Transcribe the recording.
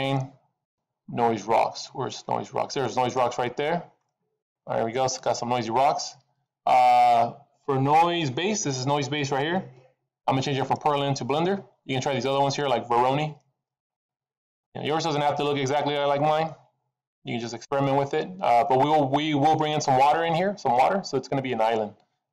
noise rocks. Where's noise rocks? There's noise rocks right there. All right, here we go. So got some noisy rocks. For noise base, this is noise base right here. I'm gonna change it from Perlin to Blender. You can try these other ones here like Veroni. Yours doesn't have to look exactly like mine. You can just experiment with it. But we will bring in some water in here, so it's going to be an island.